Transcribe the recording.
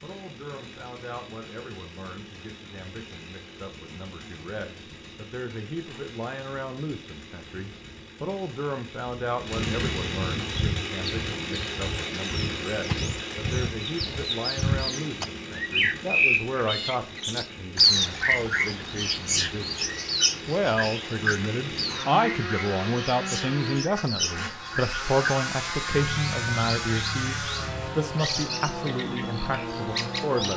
When old Durham found out what everyone learns, he gets his ambition mixed up with number 2 red. But there's a heap of it lying around loose in the country. When old Durham found out what everyone learns, he gets his ambition mixed up with number 2 red. But there's a heap of it lying around loose in the country. That was where I caught the connection between college education and business. Well, Trigger admitted, I could get along without the things indefinitely. The foregoing expectation of the matter be received, this must be absolutely impracticable.